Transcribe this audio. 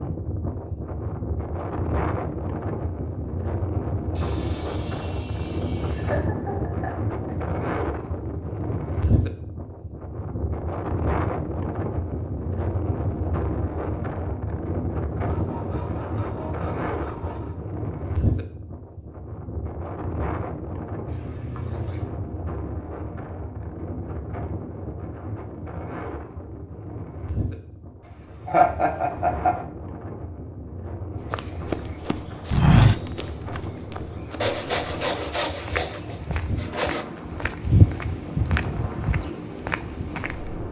(no speech)